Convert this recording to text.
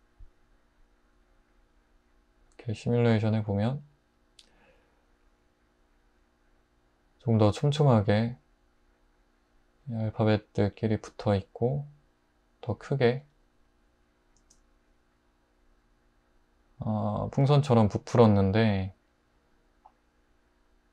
이렇게 시뮬레이션에 보면 좀 더 촘촘하게 알파벳들끼리 붙어 있고 더 크게 풍선처럼 부풀었는데